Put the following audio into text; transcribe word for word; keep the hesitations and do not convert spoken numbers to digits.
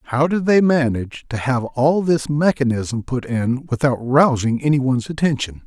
How did they manage to have all this mechanism put in without rousing anyone's attention?